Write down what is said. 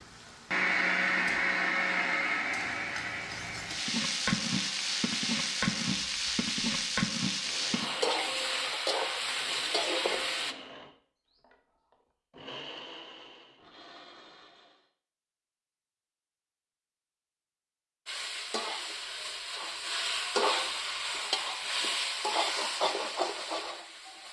(no speech)